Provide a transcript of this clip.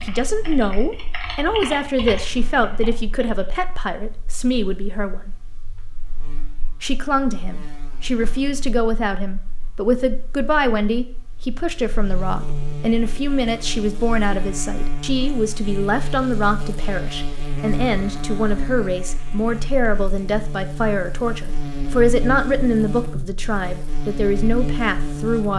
She doesn't know, and always after this she felt that if you could have a pet pirate, Smee would be her one. She clung to him. She refused to go without him, but with a "Goodbye, Wendy," he pushed her from the rock, and in a few minutes she was borne out of his sight. She was to be left on the rock to perish, an end to one of her race more terrible than death by fire or torture. For is it not written in the book of the tribe that there is no path through water